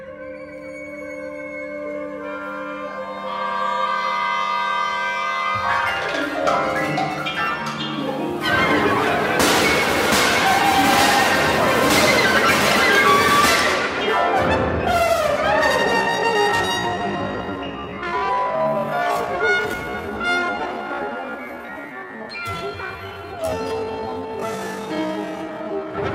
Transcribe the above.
(no speech)